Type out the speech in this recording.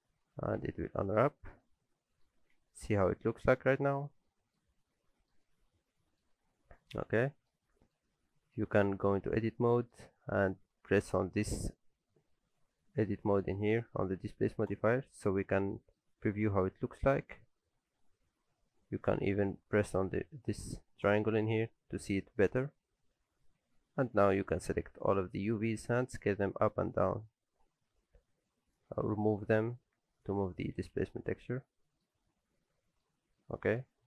and it will unwrap. See how it looks like right now. Okay, you can go into edit mode and press on this edit mode in here on the displace modifier, so we can preview how it looks like. You can even press on this triangle in here to see it better. And now you can select all of the UVs and scale them up and down. I'll remove them to move the displacement texture. Okay,